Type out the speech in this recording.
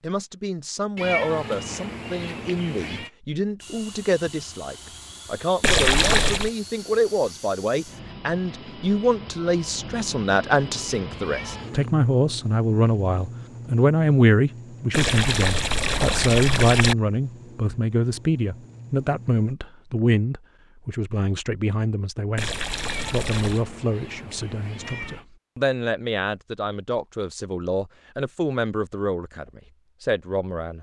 There must have been somewhere or other something in me you didn't altogether dislike. I can't for the life of me think what it was, by the way, and you want to lay stress on that and to sink the rest. Take my horse, and I will run a while, and when I am weary, we shall think again. That so, riding and running, both may go the speedier. And at that moment, the wind, which was blowing straight behind them as they went, brought them the rough flourish of Sir Daniel's trumpeter. Then let me add that I'm a Doctor of Civil Law and a full member of the Royal Academy, said Ron Moran.